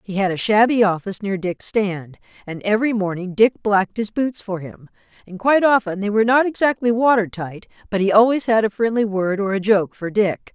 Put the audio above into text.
He had a shabby office near Dick's stand, and every morning Dick blacked his boots for him. And quite often they were not exactly watertight, but he always had a friendly word or a joke for Dick.